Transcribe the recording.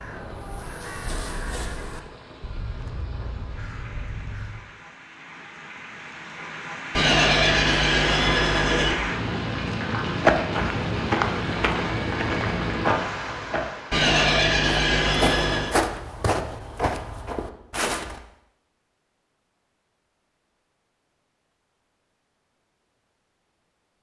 (no speech)